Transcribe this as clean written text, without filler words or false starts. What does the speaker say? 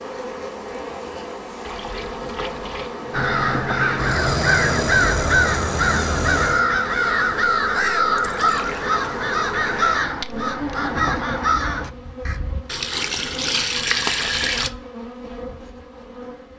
(no speech)